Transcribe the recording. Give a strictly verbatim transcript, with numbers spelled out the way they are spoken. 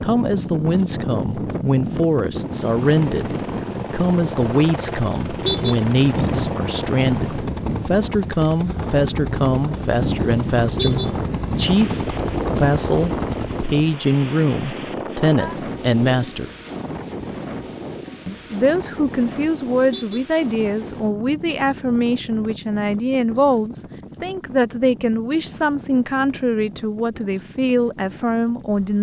Come as the winds come when forests are rended. Come as the waves come when navies are stranded. Faster come, faster come, faster and faster. Chief, vassal, page and groom, tenant and master. Those who confuse words with ideas or with the affirmation which an idea involves think that they can wish something contrary to what they feel, affirm, or deny.